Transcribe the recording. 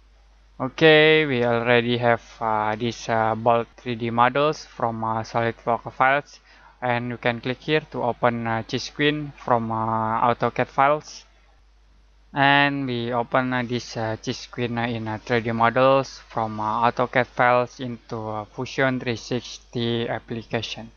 Okay, we already have these bolt 3D models from SolidWorks files, and you can click here to open CheeseQueen from AutoCAD files. And we open this CheeseQueen in 3D models from AutoCAD files into Fusion 360 application.